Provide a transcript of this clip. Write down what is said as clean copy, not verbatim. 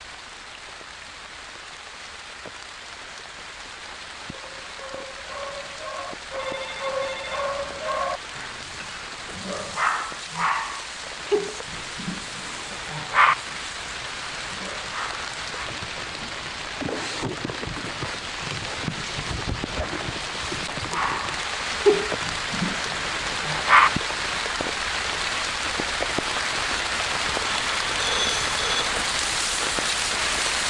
(no speech)